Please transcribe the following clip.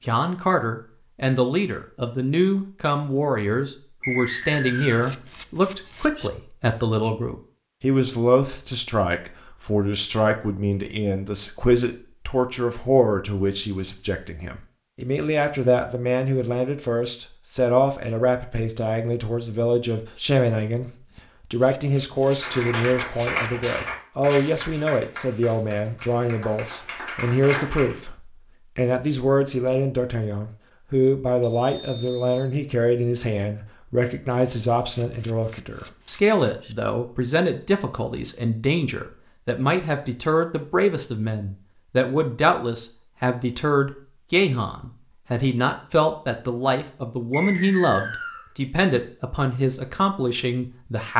John Carter and the leader of the new-come warriors, who were standing near, looked quickly at the little group. He was loath to strike, for to strike would mean to end the exquisite torture of horror to which he was subjecting him. Immediately after that, the man who had landed first set off at a rapid pace diagonally towards the village of Scheveningen, directing his course to the nearest point of the wood. "Oh, yes, we know it," said the old man, drawing the bolts, "and here is the proof." And at these words he led in D'Artagnan, who, by the light of the lantern he carried in his hand, recognized his obstinate interlocutor. Scale it, though, presented difficulties and danger that might have deterred the bravest of men, that would doubtless have deterred Jehan, had he not felt that the life of the woman he loved depended upon his accomplishing the